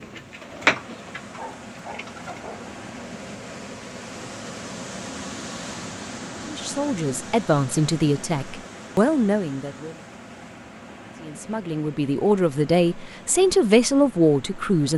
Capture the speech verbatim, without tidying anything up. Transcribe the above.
Soldiers advancing to the attack, well knowing that and smuggling would be the order of the day, sent a vessel of war to cruise